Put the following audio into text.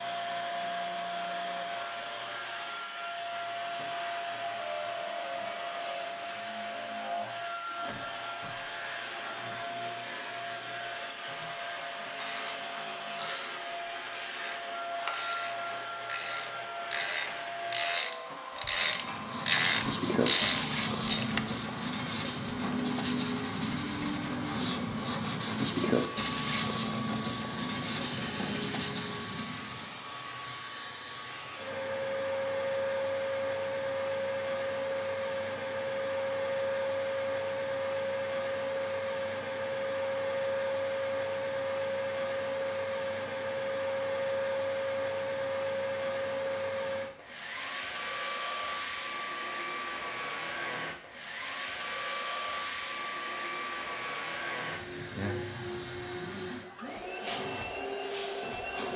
Yeah.